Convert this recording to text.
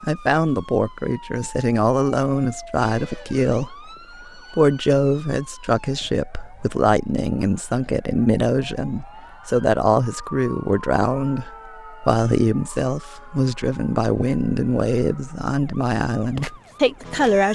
I found the poor creature sitting all alone astride of a keel. Poor Jove had struck his ship with lightning and sunk it in mid-ocean, so that all his crew were drowned, while he himself was driven by wind and waves onto my island. Take the color out